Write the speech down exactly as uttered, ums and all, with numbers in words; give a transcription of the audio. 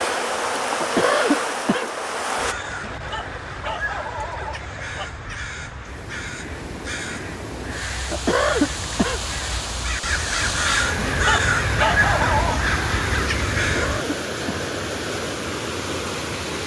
(no speech)